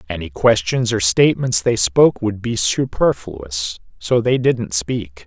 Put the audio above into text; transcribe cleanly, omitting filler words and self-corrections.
Any questions or statements they spoke would be superfluous, so they didn't speak.